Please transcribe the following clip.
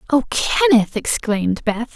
"Oh, Kenneth!" exclaimed Beth.